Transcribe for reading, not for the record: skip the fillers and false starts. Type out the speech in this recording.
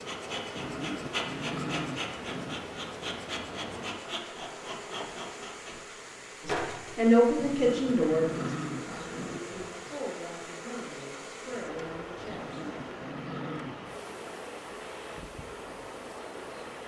And open the kitchen door.